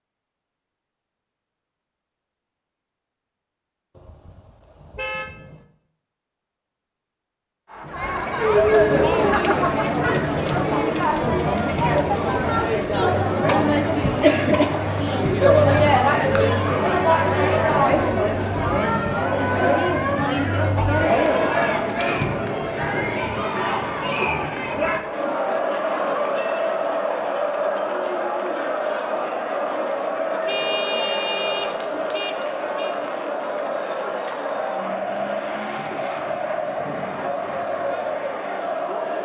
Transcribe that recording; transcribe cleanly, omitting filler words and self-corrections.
(no speech)